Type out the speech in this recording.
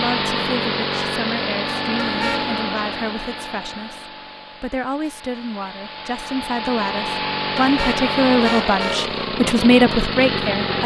loved to feel the rich summer air stream in and revive her with its freshness. But there always stood in water, just inside the lattice, one particular little bunch, which was made up with great care